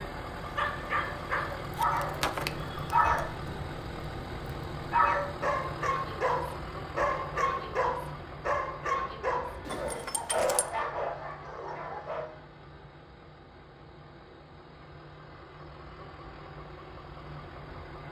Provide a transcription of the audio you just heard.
(no speech)